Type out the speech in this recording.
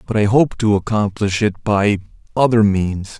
but I hope to accomplish it by other means.